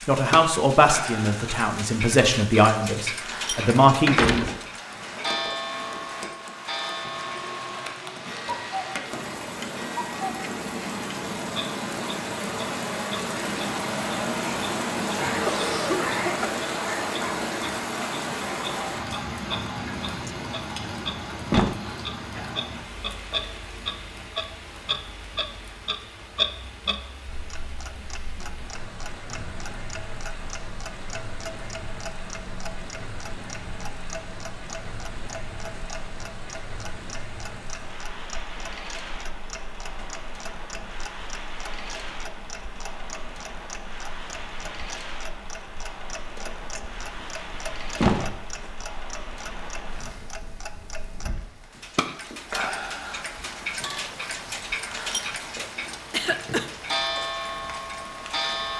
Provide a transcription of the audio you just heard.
Not a house or bastion of the town is in possession of the islanders, and the Marquis de...